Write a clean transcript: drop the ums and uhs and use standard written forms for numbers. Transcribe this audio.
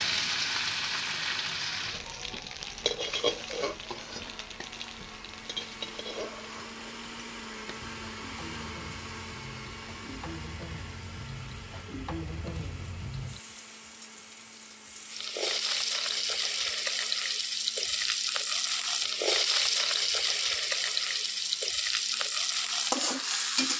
(no speech)